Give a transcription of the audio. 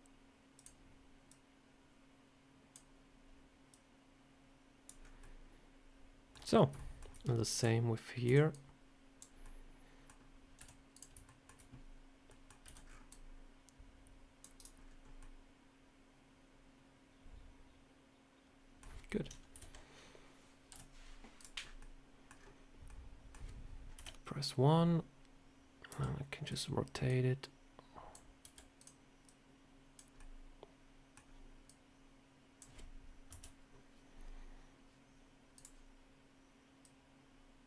So, the same with here. Good. Press 1, and I can just rotate it.